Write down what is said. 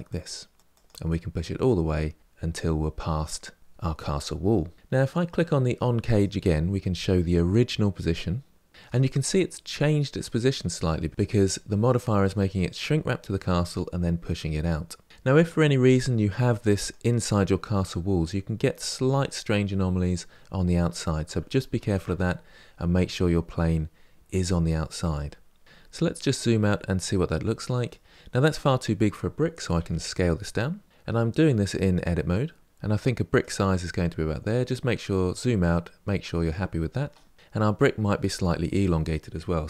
like this. And we can push it all the way until we're past our castle wall. Now if I click on the on cage again, we can show the original position, and you can see it's changed its position slightly because the modifier is making it shrink wrap to the castle and then pushing it out. Now if for any reason you have this inside your castle walls, you can get slight strange anomalies on the outside, so just be careful of that and make sure your plane is on the outside. So let's just zoom out and see what that looks like. Now that's far too big for a brick, so I can scale this down. And I'm doing this in edit mode, and I think a brick size is going to be about there. Just make sure, zoom out, make sure you're happy with that. And our brick might be slightly elongated as well,